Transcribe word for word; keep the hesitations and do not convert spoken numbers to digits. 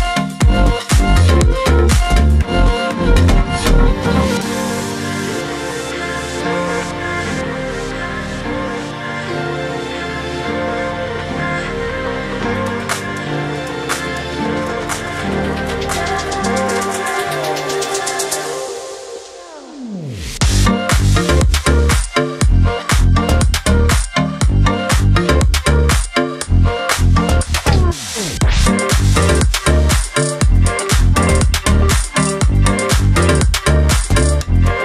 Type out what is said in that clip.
(no speech)